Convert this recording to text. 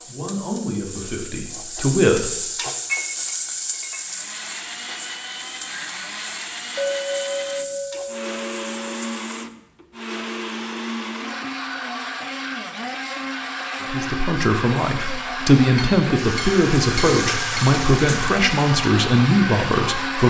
One only of the 50, to wit, his departure from life, to the intent that the fear of his approach might prevent fresh monsters and new robbers from